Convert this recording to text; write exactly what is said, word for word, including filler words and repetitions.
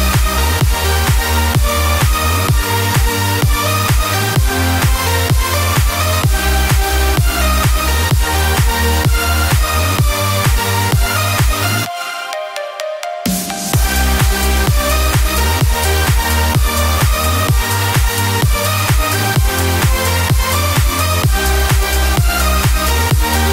(no speech)